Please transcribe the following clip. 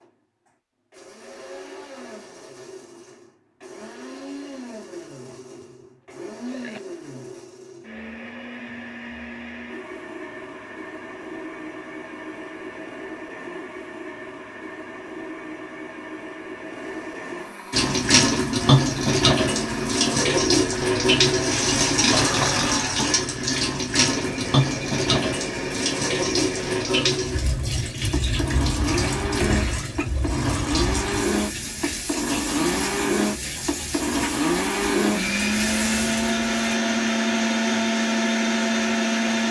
(no speech)